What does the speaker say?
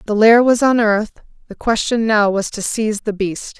The lair was unearthed. The question now was to seize the beast.